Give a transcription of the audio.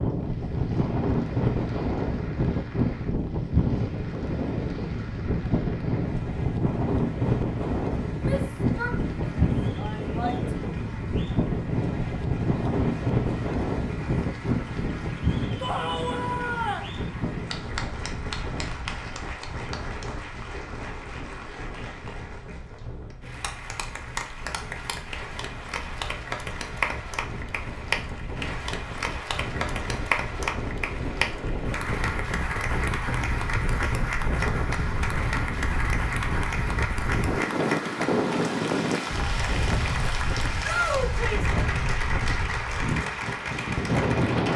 (no speech)